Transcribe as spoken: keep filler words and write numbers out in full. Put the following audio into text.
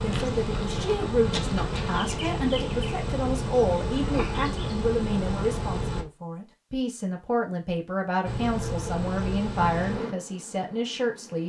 They said that it was sheer rudeness not to ask her, and that it reflected on us all, even if Patty and Wilhelmina were responsible for it. Piece in the Portland paper about a council somewhere being fired because he sat in his shirt sleeves